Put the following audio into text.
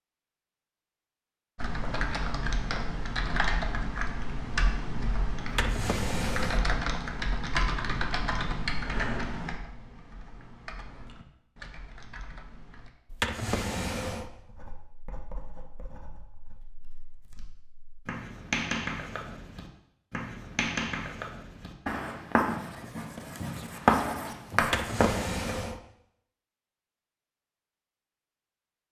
(no speech)